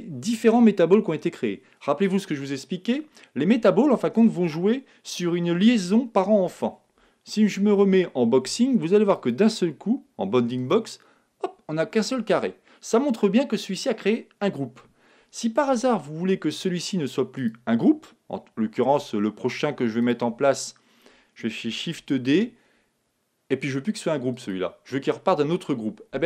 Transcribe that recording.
différents métaboles qui ont été créés. Rappelez-vous ce que je vous expliquais. Les métaboles, en fin de compte, vont jouer sur une liaison parent-enfant. Si je me remets en boxing, vous allez voir que d'un seul coup, en bounding box, hop, on n'a qu'un seul carré. Ça montre bien que celui-ci a créé un groupe. Si par hasard vous voulez que celui-ci ne soit plus un groupe, en l'occurrence le prochain que je vais mettre en place, je vais chez Shift D, et puis je veux plus que ce soit un groupe celui-là. Je veux qu'il reparte d'un autre groupe. Eh bien,